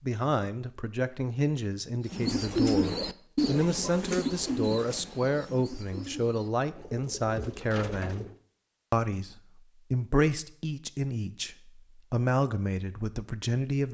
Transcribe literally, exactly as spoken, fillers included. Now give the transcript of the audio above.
Behind, projecting hinges indicated a door, and in the center of this door a square opening showed a light inside the caravan. Bodies embraced each in each, amalgamated with the virginity of